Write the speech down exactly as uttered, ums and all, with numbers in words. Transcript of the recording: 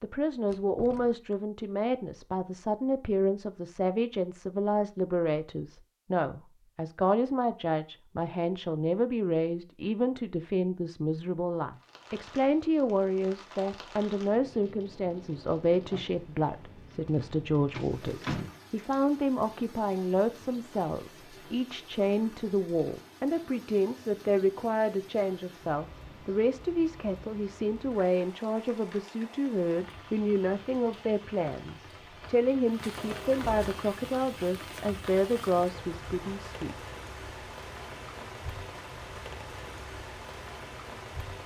The prisoners were almost driven to madness by the sudden appearance of the savage and civilized liberators. No, as God is my judge, my hand shall never be raised even to defend this miserable life. Explain to your warriors that under no circumstances are they to shed blood, said Mister George Waters. He found them occupying loathsome cells, each chained to the wall. Under pretense that they required a change of self, the rest of his cattle he sent away in charge of a Basutu herd who knew nothing of their plans, telling him to keep them by the crocodile drifts as there the grass was good and sweet.